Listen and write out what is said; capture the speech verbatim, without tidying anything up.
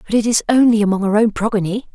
But it is only among our own progeny.